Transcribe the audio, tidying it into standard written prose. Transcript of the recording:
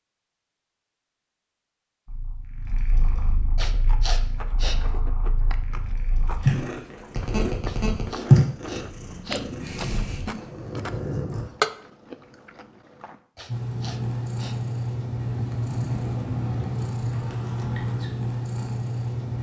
(no speech)